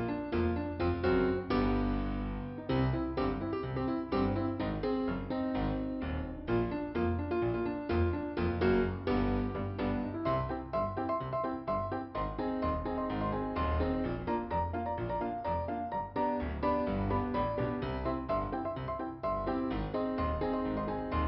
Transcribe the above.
(no speech)